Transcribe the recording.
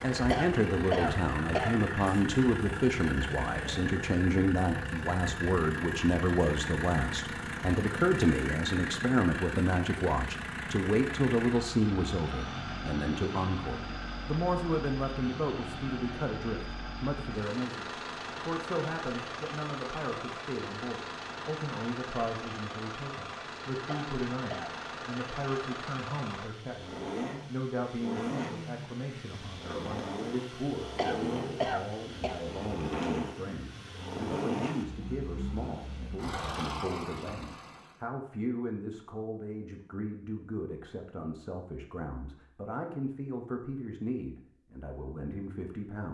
As I entered the little town, I came upon two of the fishermen's wives interchanging that last word which never was the last, and it occurred to me as an experiment with the magic watch to wait till the little scene was over, and then to encore. The Moors who had been left in the boat were speedily cut adrift, much to their amazement, for it so happened that none of the pirates had stayed on board. Ultimately, the prize was easily taken, the crew put an iron, and the pirates returned home with their catch, no doubt being received with acclamation upon their arrival. Poor, all alone with friends, no news to give or small, and cold away. How few in this cold age of greed do good except on selfish grounds, but I can feel for Peter's need, and I will lend him £50.